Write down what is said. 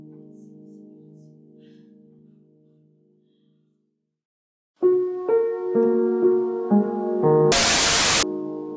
(no speech)